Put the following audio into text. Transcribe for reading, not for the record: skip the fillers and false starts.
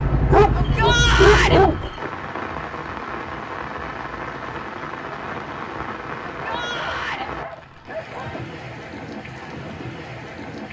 Oh, God!